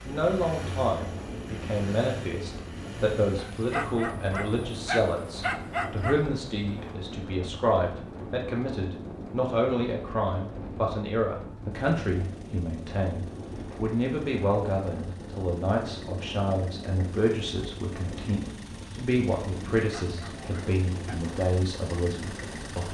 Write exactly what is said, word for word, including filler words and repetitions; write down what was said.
In no long time it became manifest that those political and religious zealots to whom this deed is to be ascribed had committed not only a crime but an error. The country, he maintained, would never be well governed till the knights of shires and burgesses were content to be what their predecessors had been in the days of Elizabeth.